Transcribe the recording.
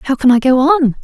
How can I go on?